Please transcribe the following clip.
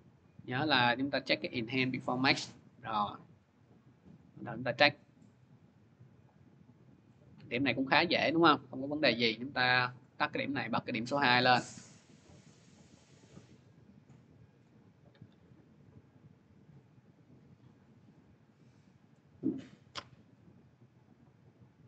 Nhớ là chúng ta check cái enhance before max. Rồi chúng ta check. Điểm này cũng khá dễ đúng không? Không có vấn đề gì. Chúng ta tắt cái điểm này, bật cái điểm số 2 lên.